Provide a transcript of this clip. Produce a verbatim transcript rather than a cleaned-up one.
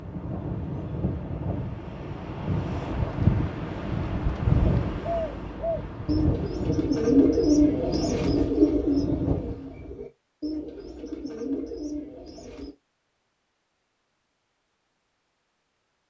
(no speech)